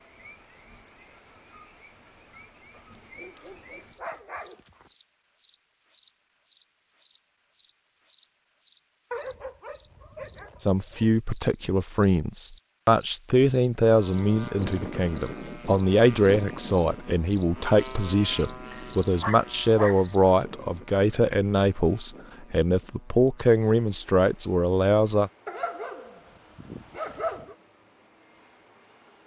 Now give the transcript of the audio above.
Some few particular friends. Marched 13,000 men into the kingdom on the Adriatic side, and he will take possession with as much shadow of right of Gaeta and Naples, and if the poor king remonstrates or allows a